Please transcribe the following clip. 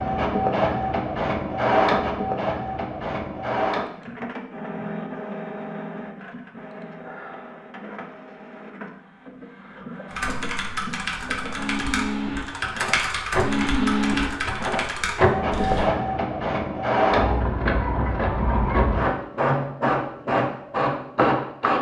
(no speech)